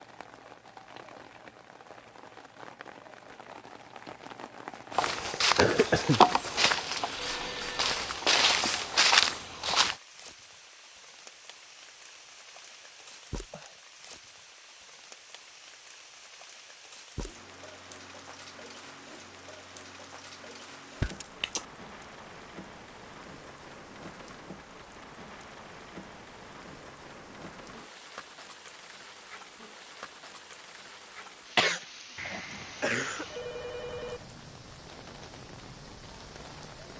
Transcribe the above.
(no speech)